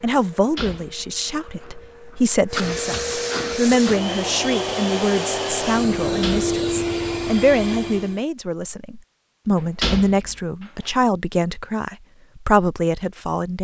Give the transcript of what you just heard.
And how vulgarly she shouted, he said to himself, remembering her shriek and the words scoundrel and mistress, and very likely the maids were listening. In the next room a child began to cry. Probably it had fallen